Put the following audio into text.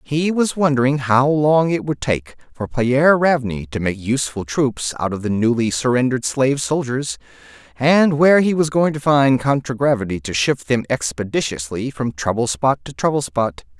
He was wondering how long it would take for Pierre Ravny to make useful troops out of the newly surrendered slave soldiers, and where he was going to find contragravity to shift them expeditiously from trouble spot to trouble spot.